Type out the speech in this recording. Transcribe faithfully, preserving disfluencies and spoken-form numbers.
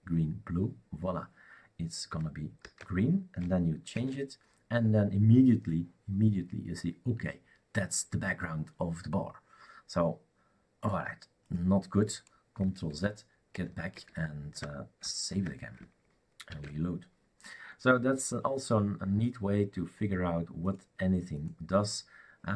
green, blue, voila. It's gonna be green, and then you change it, and then immediately, immediately you see, okay, that's the background of the bar. So, all right, not good. Control Z, get back and uh, save it again and reload. So that's also a neat way to figure out what anything does.